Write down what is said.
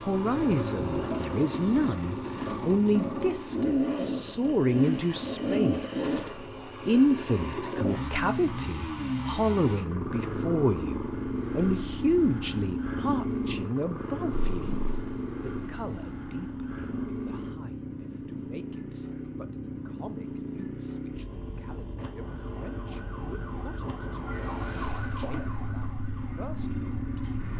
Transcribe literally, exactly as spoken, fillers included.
Horizon there is none, only distance soaring into space, infinite concavity hollowing before you, and hugely arching above you, the colour deepening with the height, to make it so but the comic use which the gallantry of a Frenchman would put it to. Make love first word,